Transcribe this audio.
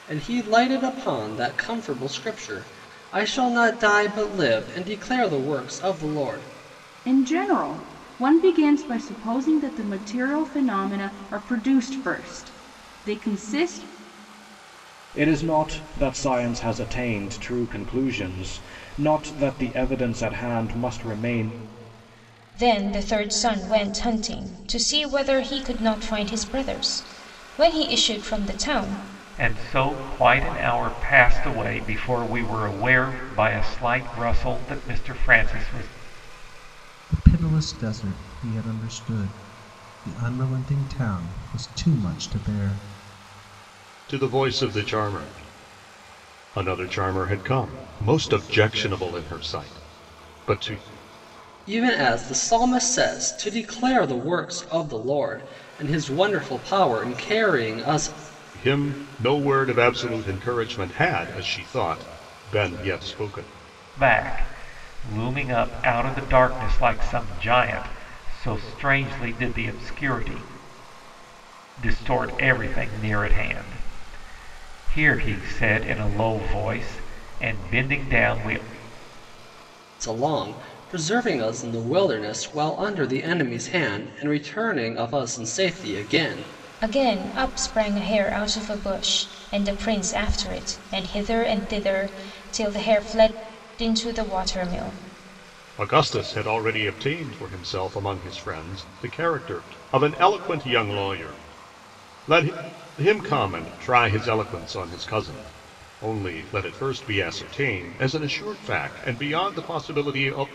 and he lighted upon that comfortable scripture, "I shall not die but live, and declare the works of the Lord." In general, one begins by supposing that the material phenomena are produced first. They consist. It is not that science has attained true conclusions, not that the evidence at hand must remain. Then the third son went hunting, to see whether he could not find his brothers. When he issued from the town, and so quite an hour passed away before we were aware by a slight rustle that Mr. Francis was. The pitiless desert he had understood. The unrelenting town was too much to bear. To the voice of the charmer. Another charmer had come, most objectionable in her sight, but to, even as the psalmist says, to declare the works of the Lord, and his wonderful power in carrying us. Him no word of absolute encouragement had, as she thought, been yet spoken. Back, looming up out of the darkness like some giant, so strangely did the obscurity distort everything near at hand. Here, he said in a low voice, and bending down we along, preserving us in the wilderness while under the enemy's hand, and returning of us in safety again. Again up sprang a hare out of a bush, and the prince after it, and hither and thither, till the hare fled into the water-mill. Augustus had already obtained for himself among his friends the character of an eloquent young lawyer. Let him come and try his eloquence on his cousin. Only let it first be ascertained as an assured fact, and beyond the possibility of